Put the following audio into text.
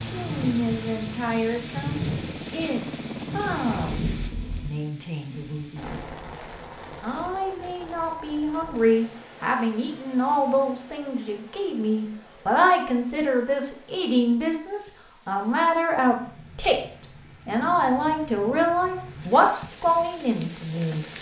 Cleaning isn't tiresome. It's fun, maintained the Woozy Bear. I may not be hungry, having eaten all those things you gave me, but I consider this eating business a matter of taste, and I like to realize what's going into me.